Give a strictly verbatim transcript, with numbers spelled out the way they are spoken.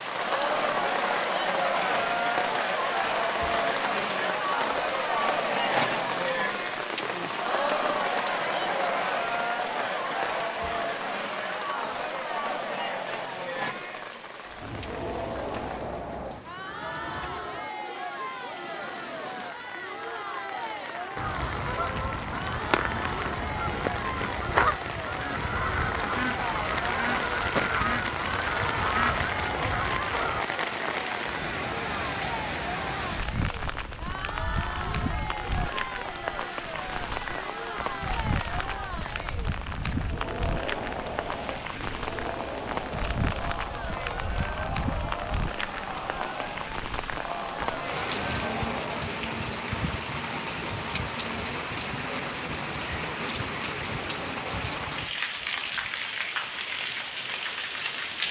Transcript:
(no speech)